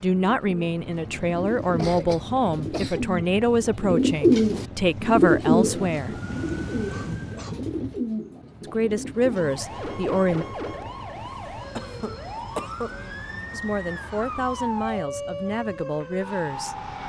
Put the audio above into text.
Do not remain in a trailer or mobile home if a tornado is approaching. Take cover elsewhere. Greatest rivers, the Orinoco, has more than 4,000 miles of navigable rivers.